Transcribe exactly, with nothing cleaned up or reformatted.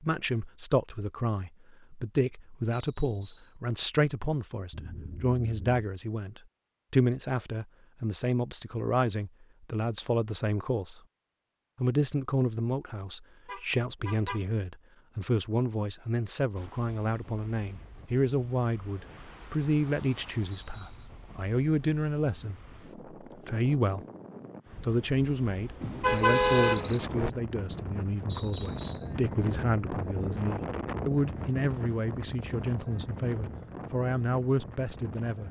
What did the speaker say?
Matcham stopped with a cry, but Dick, without a pause, ran straight upon the forester, drawing his dagger as he went. Two minutes after, and the same obstacle arising, the lads followed the same course. From a distant corner of the moat house, shouts began to be heard, and first one voice and then several crying aloud upon a name. "Here is a wide wood. Prithee, let each choose his path. I owe you a dinner and a lesson. Fare ye well." So the change was made, and they went forward as briskly as they durst in the uneven causeway, Dick with his hand upon the other's knee. "I would in every way beseech your gentleness and favour, for I am now worse bested than ever.